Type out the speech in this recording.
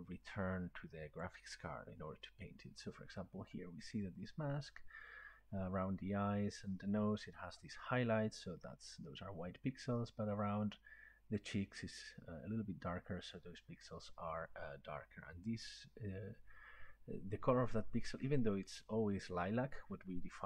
return to the graphics card in order to paint it. So for example, here we see that this mask around the eyes and the nose, it has these highlights, so those are white pixels, but around the cheeks is a little bit darker, so those pixels are darker. And this the color of that pixel, even though it's always lilac, what we define